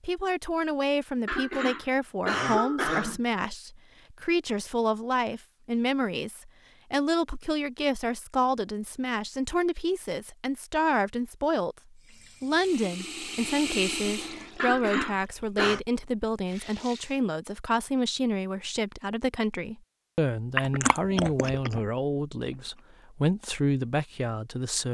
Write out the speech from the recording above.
People are torn away from the people they care for. Homes are smashed. Creatures full of life and memories and little peculiar gifts are scalded and smashed and torn to pieces and starved and spoiled. London, in some cases, railroad tracks were laid into the buildings and whole trainloads of costly machinery were shipped out of the country. And hurrying away on her old legs, went through the backyard to the